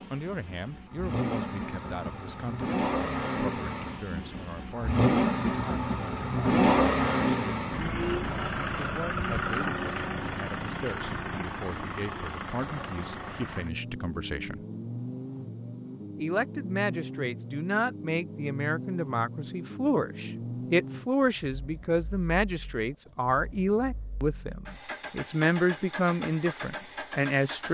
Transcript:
On the other hand, Europe will also be kept out of this continent. Proper interference on our part will be time to stairs, and before he gave her the pardon keys, he finished the conversation. Elected magistrates do not make the American democracy flourish. It flourishes because the magistrates are elected with them. Its members become indifferent, and as